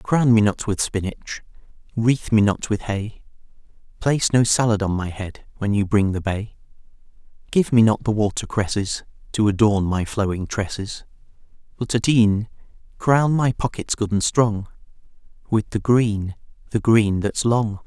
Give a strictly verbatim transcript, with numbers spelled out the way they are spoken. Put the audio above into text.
Crown me not with spinach, wreath me not with hay, place no salad on my head when you bring the bay. Give me not the watercresses to adorn my flowing tresses, but at e'en crown my pockets good and strong with the green, the green that's long.